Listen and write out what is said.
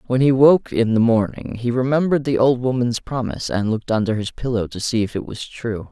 When he woke in the morning, he remembered the old woman's promise and looked under his pillow to see if it was true.